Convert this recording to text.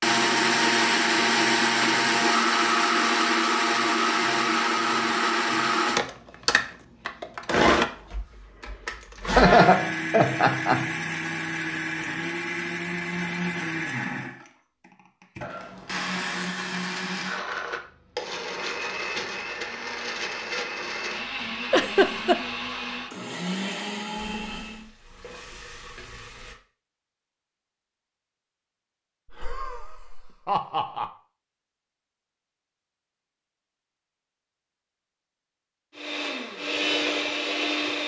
(no speech)